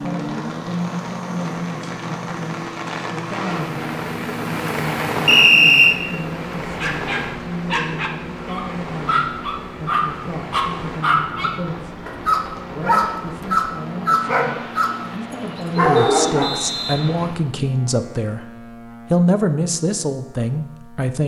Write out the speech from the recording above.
Sticks and walking canes up there. He'll never miss this old thing, I think.